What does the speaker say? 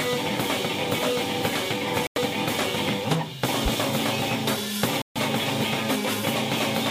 (no speech)